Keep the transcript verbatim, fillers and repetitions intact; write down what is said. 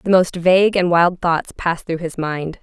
The most vague and wild thoughts passed through his mind.